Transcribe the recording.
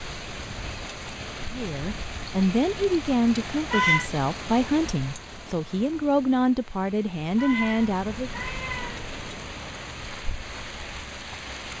And then he began to comfort himself by hunting. So he and Grognon departed hand in hand out of the